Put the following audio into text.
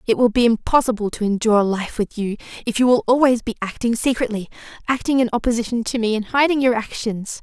It will be impossible to endure life with you if you will always be acting secretly, acting in opposition to me and hiding your actions.